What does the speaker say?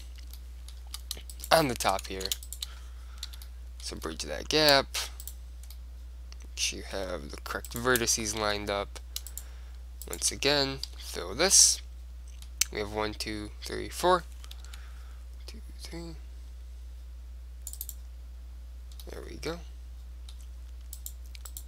on the top here. So bridge that gap. Make sure you have the correct vertices lined up. Once again, fill this. We have 1, 2, 3, 4. 2, 3. There we go.